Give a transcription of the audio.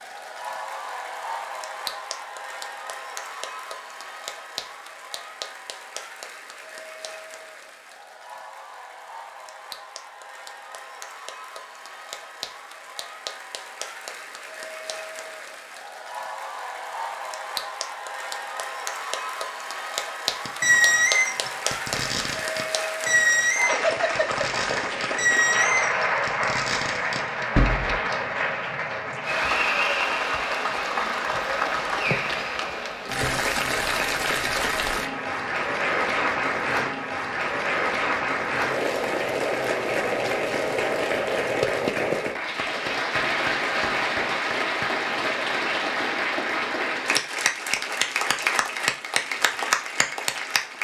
(no speech)